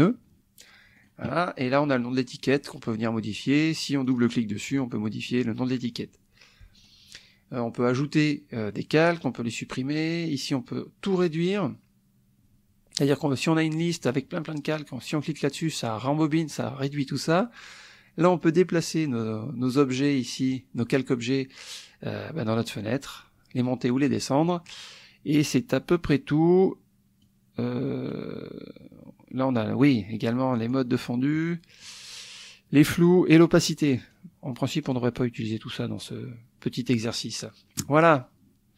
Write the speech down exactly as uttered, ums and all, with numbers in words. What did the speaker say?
Voilà. Et là, on a le nom de l'étiquette qu'on peut venir modifier. Si on double-clique dessus, on peut modifier le nom de l'étiquette. Euh, on peut ajouter euh, des calques, on peut les supprimer. Ici, on peut tout réduire. C'est-à-dire que si on a une liste avec plein plein de calques, si on clique là-dessus, ça rembobine, ça réduit tout ça. Là, on peut déplacer nos, nos objets ici, nos calques objets, euh, bah, dans notre fenêtre, les monter ou les descendre. Et c'est à peu près tout. Euh, là, on a, oui, également les modes de fondu, les flous et l'opacité. En principe, on ne devrait pas utiliser tout ça dans ce petit exercice. Voilà.